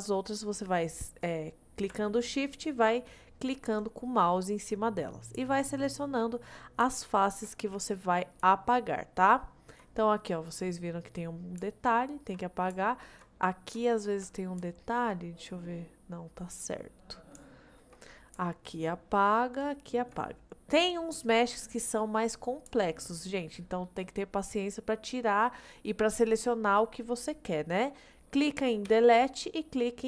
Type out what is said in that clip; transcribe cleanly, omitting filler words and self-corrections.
As outras você vai clicando Shift e vai clicando com o mouse em cima delas. E vai selecionando as faces que você vai apagar, tá? Então, aqui, ó, vocês viram que tem um detalhe, tem que apagar. Aqui, às vezes, tem um detalhe, deixa eu ver. Não, tá certo. Aqui apaga, aqui apaga. Tem uns meshes que são mais complexos, gente. Então, tem que ter paciência para tirar e para selecionar o que você quer, né? Clica em Delete e clica